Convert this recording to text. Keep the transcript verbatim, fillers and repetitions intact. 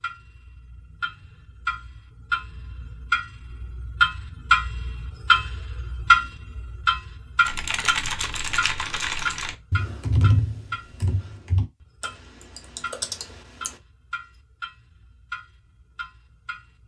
(no speech)